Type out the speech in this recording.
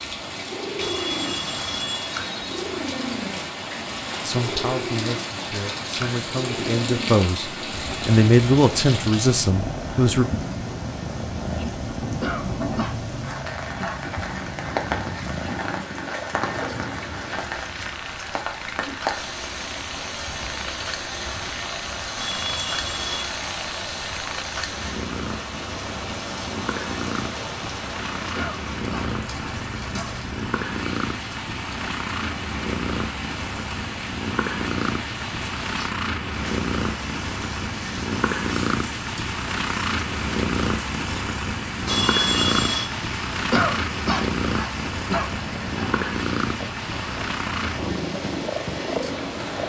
Some powerful rescue spirits suddenly come to the aid of their foes, and they made little attempt to resist them. It was